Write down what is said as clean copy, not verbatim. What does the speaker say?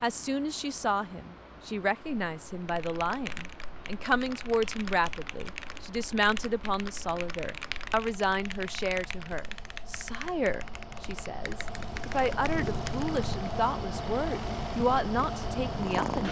As soon as she saw him, she recognized him by the lion, and coming towards him rapidly, she dismounted upon the solid earth. Now resigned her share to her. "Sire," she says, "if I uttered a foolish and thoughtless word, you ought not to take me up in